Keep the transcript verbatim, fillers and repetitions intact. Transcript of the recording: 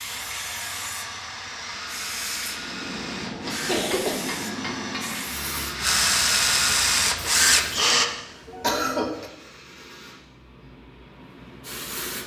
(no speech)